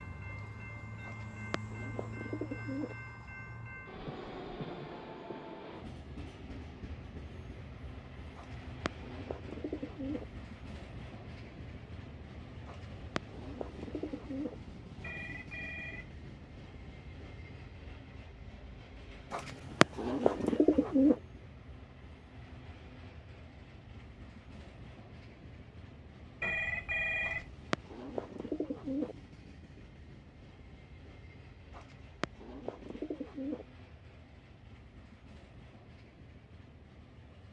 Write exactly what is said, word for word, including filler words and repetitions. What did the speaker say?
(no speech)